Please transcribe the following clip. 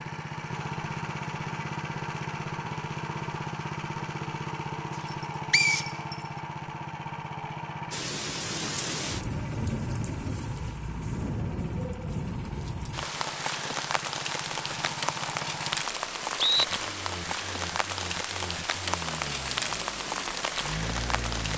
(no speech)